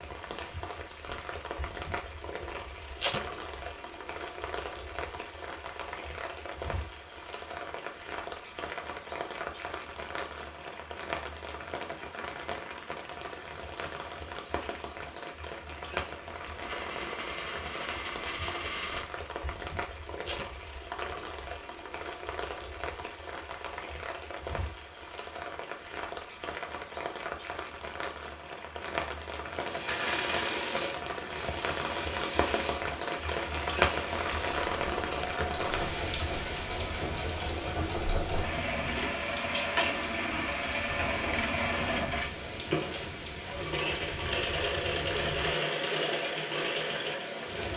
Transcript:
(no speech)